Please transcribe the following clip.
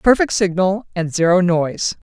perfect signal, and zero noise.